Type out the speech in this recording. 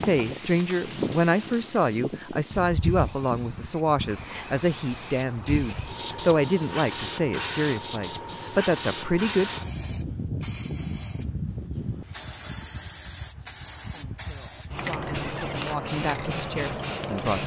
Say, stranger, when I first saw you, I sized you up along with the Siwashes as a heap damn dude. Though I didn't like to say it serious like. But that's a pretty good... Until Ryan was walking back to his chair and brought